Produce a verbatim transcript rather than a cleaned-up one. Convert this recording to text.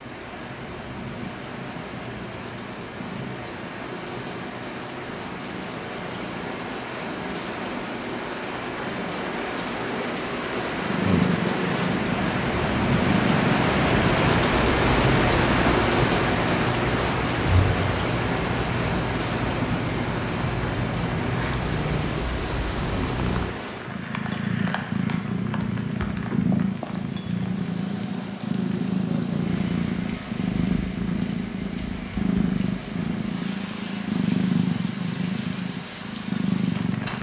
(no speech)